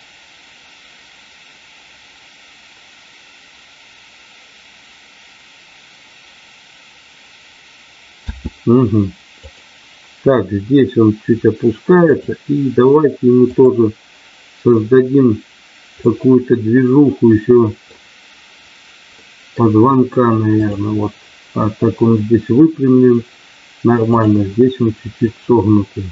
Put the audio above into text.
Угу. Так, здесь он чуть опускается. И давайте ему тоже создадим какую-то движуху еще позвонка, наверное. Вот. А так он здесь выпрямлен нормально. Здесь он чуть-чуть согнутый.